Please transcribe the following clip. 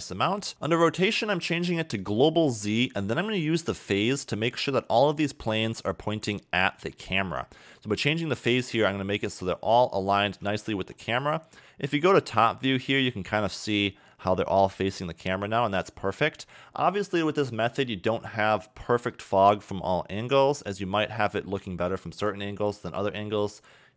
amount. Under rotation, I'm changing it to global Z, and then I'm going to use the phase to make sure that all of these planes are pointing at the camera. So by changing the phase here, I'm going to make it so they're all aligned nicely with the camera. If you go to top view here, you can kind of see how they're all facing the camera now, and that's perfect. Obviously, with this method, you don't have perfect fog from all angles, as you might have it looking better from certain angles than other angles.